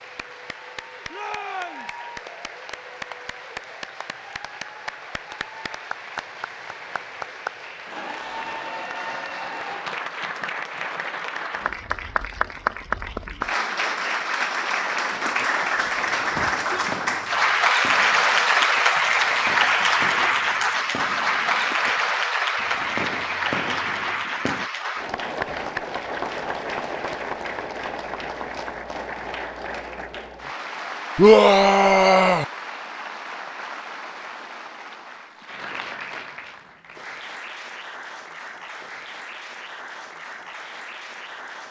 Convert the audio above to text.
(no speech)